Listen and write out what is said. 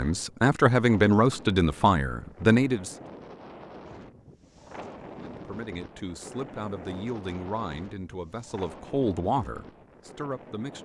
After having been roasted in the fire, the natives permitting it to slip out of the yielding rind into a vessel of cold water, stir up the mixture.